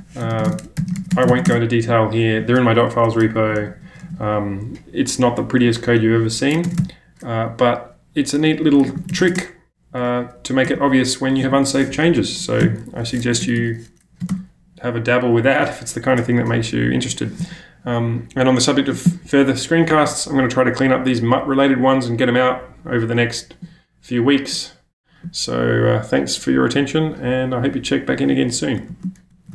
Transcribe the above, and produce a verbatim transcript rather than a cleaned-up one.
Uh, I won't go into detail here. They're in my .files repo. Um, it's not the prettiest code you've ever seen, uh, but it's a neat little trick uh, to make it obvious when you have unsaved changes. So I suggest you have a dabble with that if it's the kind of thing that makes you interested. Um, and on the subject of further screencasts, I'm going to try to clean up these M U T-related ones and get them out over the next few weeks. So uh, thanks for your attention, and I hope you check back in again soon.